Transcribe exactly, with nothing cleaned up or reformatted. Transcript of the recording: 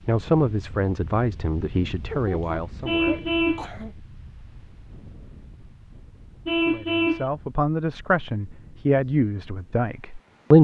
Now some of his friends advised him that he should tarry a while somewhere. Himself upon the discretion he had used with Dyke.